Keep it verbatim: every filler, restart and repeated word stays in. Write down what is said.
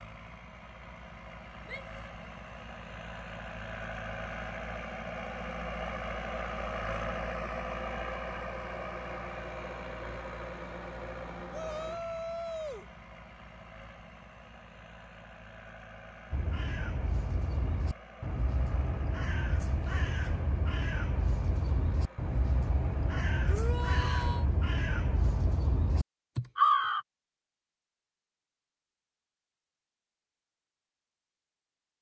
(no speech)